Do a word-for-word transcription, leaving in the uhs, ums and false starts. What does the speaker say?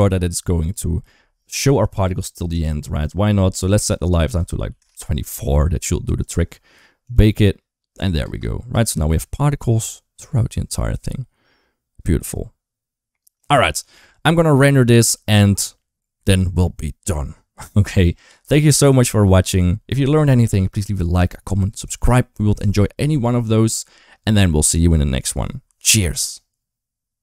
that it's going to show our particles till the end, right? Why not? So let's set the lifetime to like twenty-four. That should do the trick. Bake it, and there we go, right? So now we have particles throughout the entire thing. Beautiful. All right, I'm gonna render this and then we'll be done. Okay, thank you so much for watching. If you learned anything, please leave a like, a comment, subscribe. We will enjoy any one of those, and then we'll see you in the next one. Cheers.